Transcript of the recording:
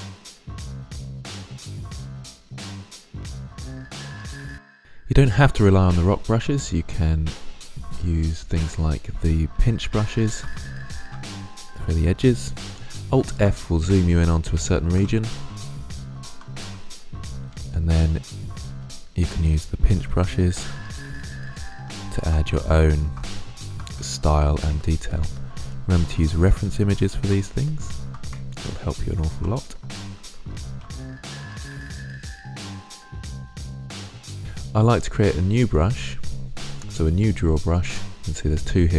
You don't have to rely on the rock brushes, you can use things like the pinch brushes for the edges. Alt F will zoom you in onto a certain region, and then you can use the pinch brushes to add your own style and detail. Remember to use reference images for these things, it will help you an awful lot. I like to create a new brush, so a new draw brush. You can see there's two here.